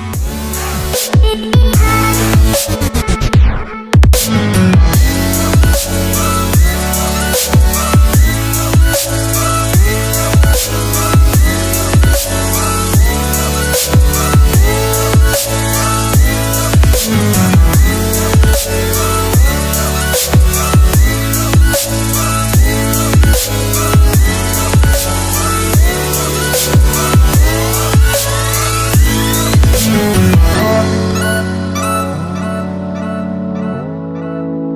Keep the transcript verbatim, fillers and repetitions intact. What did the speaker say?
(no speech)